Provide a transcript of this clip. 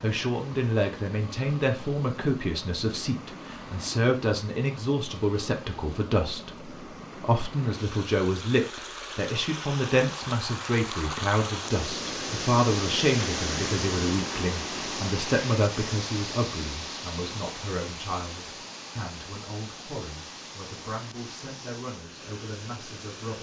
Though shortened in leg, they maintained their former copiousness of seat, and served as an inexhaustible receptacle for dust. Often, as little Joe was lit, there issued from the dense mass of drapery clouds of dust. The father was ashamed of him because he was a weakling, and the stepmother because he was ugly and was not her own child. And to an old quarry, where the brambles sent their runners over the masses of rubble,